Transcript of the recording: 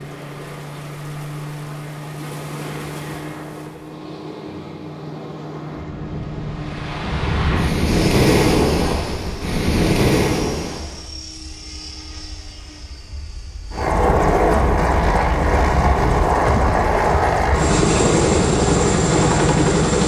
(no speech)